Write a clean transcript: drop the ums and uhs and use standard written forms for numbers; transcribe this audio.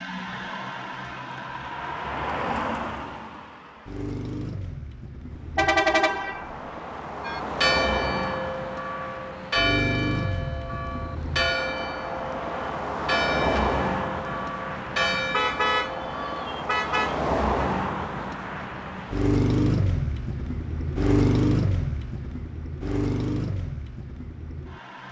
(no speech)